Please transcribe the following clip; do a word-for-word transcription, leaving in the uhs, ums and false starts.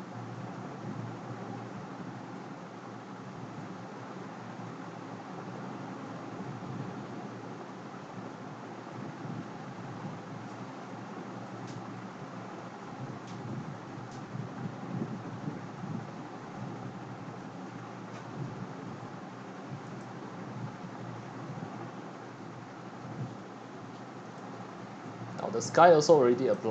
The sky also already applied.